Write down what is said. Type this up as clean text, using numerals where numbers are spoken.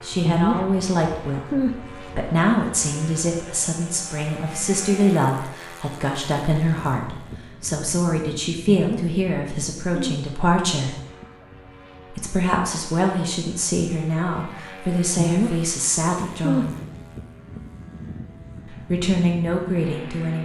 She had always liked Will, but now it seemed as if a sudden spring of sisterly love had gushed up in her heart. So sorry did she feel to hear of his approaching departure. It's perhaps as well he shouldn't see her now, for they say her face is sadly drawn, returning no greeting to any